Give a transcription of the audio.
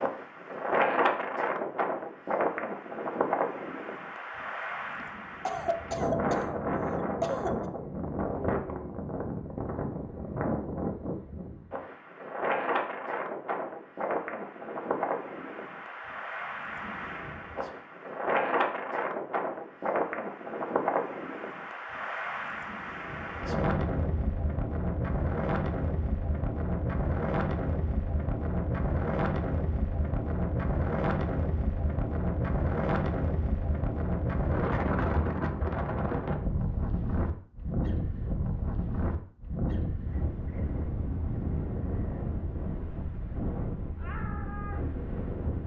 (no speech)